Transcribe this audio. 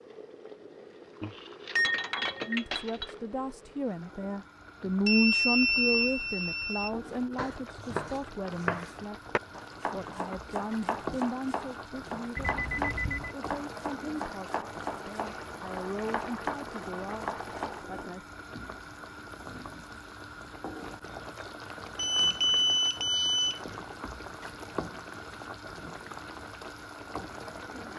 He swept the dust here and there. The moon shone through a rift in the clouds and lighted the spot where the man slept. What I had done had been done so quickly that I seemed to obey some impulse. I arose and tried to go out, but